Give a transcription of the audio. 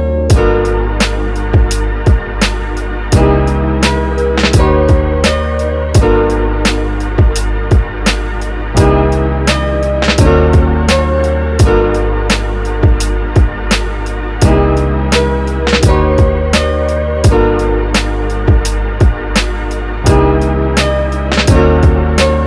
(no speech)